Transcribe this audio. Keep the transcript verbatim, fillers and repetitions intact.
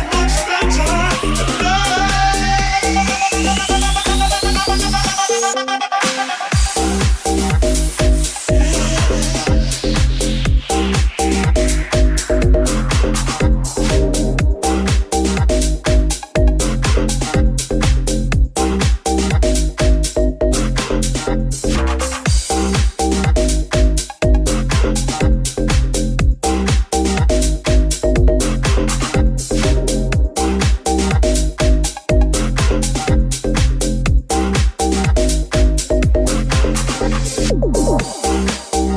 (no speech)